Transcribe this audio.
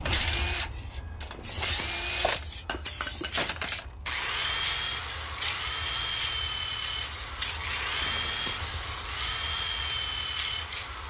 (no speech)